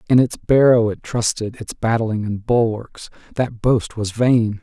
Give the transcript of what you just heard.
In its barrow it trusted, its battling and bulwarks. That boast was vain.